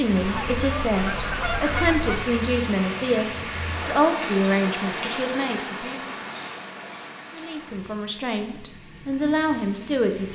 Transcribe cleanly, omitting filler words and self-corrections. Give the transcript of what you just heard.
it is said, attempted to induce Menesius to alter the arrangements which he had made for Pluto, release him from restraint, and allow him to do as he